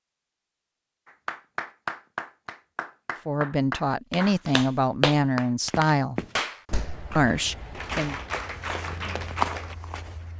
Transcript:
before been taught anything about manner and style. Marsh.